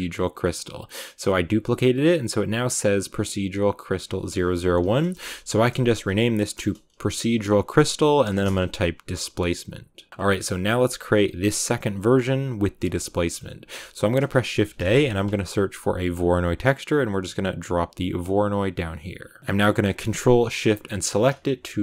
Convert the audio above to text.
procedural crystal. So I duplicated it, and so it now says procedural crystal 001. So I can just rename this to procedural crystal, and then I'm going to type displacement. All right, so now let's create this second version with the displacement. So I'm going to press Shift A, and I'm going to search for a Voronoi texture, and we're just going to drop the Voronoi down here. I'm now going to Control Shift and select it to